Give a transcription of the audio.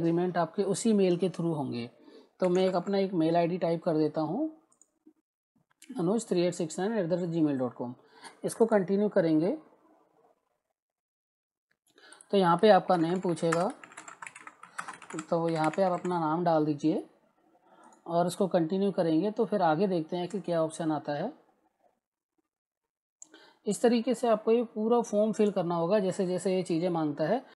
Agreement आपके उसी mail के थ्रू होंगे। तो मैं अपना एक मेल आईडी टाइप कर देता हूँ, anuj3869@gmail.com। इसको कंटिन्यू करेंगे तो यहाँ पे आपका नेम पूछेगा, तो यहाँ पे आप अपना नाम डाल दीजिए और इसको कंटिन्यू करेंगे। तो फिर आगे देखते हैं कि क्या ऑप्शन आता है। इस तरीके से आपको ये पूरा फॉर्म फिल करना होगा जैसे जैसे ये चीज़ें मांगता है।